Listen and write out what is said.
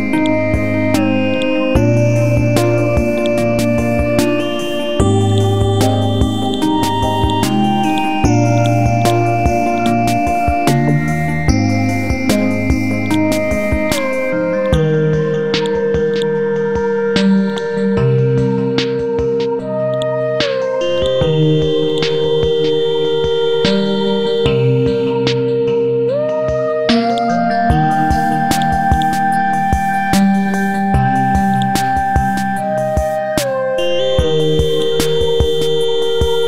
(no speech)